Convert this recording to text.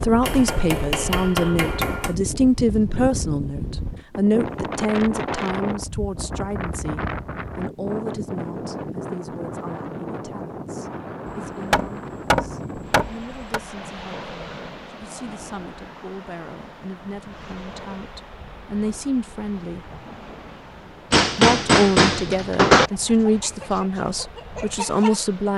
Throughout these papers sounds a note, a distinctive and personal note, a note that tends at times towards stridency, and all that is not, as these words are in italics, is in one place. In a little distance ahead, she could see the summit of Bull Barrow and of Nettlecombe Tout, and they seemed friendly. Walked on together, and soon reached the farmhouse, which was almost sublime.